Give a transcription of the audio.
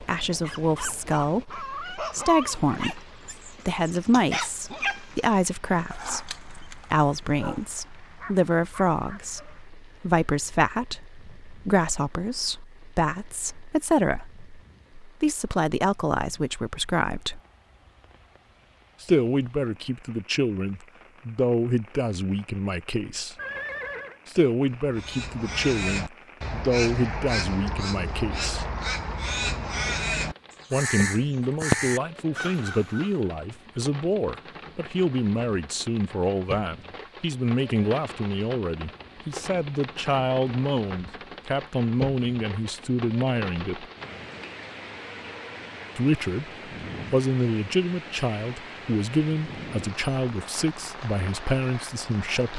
ashes of wolf's skull, stag's horn, the heads of mice, the eyes of crabs, owl's brains, liver of frogs, viper's fat, grasshoppers, bats, etc. These supplied the alkalis which were prescribed. Still, we'd better keep to the children, though it does weaken my case. One can dream the most delightful things, but real life is a bore. But he'll be married soon for all that. He's been making love to me already. He said the child moaned, kept on moaning, and he stood admiring it. Richard was an illegitimate child who was given as a child of 6 by his parents to some shepherd.